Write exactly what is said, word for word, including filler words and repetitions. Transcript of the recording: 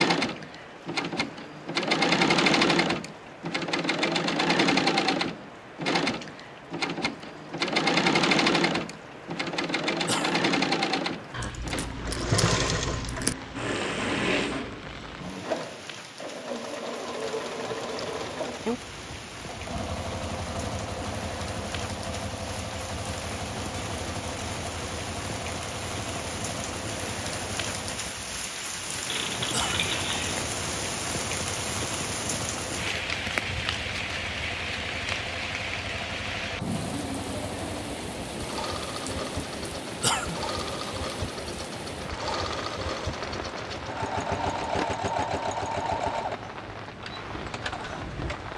(no speech)